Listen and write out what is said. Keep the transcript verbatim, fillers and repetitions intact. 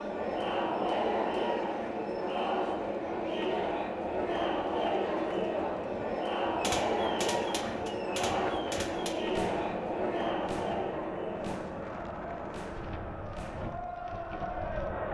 (no speech)